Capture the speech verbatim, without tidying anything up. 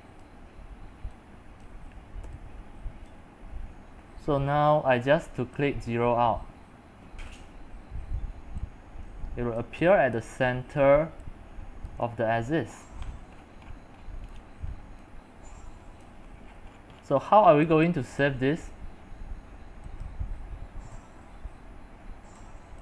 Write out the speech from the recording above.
So now I just to click zero out. It will appear at the center of the axis. So how are we going to save this?